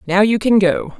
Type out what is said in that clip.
Now you can go.